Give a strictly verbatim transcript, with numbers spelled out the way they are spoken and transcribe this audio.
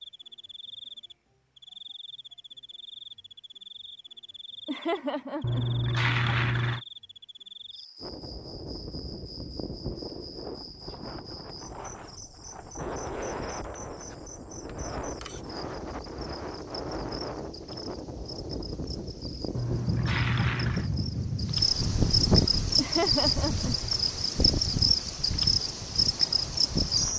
(no speech)